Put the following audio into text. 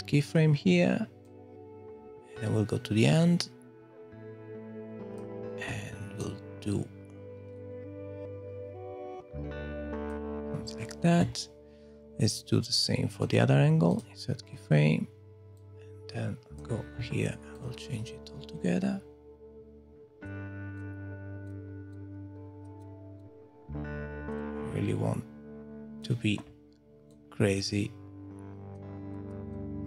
keyframe here, and we'll go to the end, and we'll do something like that. Let's do the same for the other angle. Insert keyframe, and then go here. I will change it all together. I really want to be crazy.